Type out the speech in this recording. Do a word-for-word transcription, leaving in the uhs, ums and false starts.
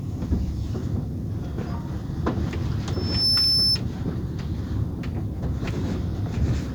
(no speech)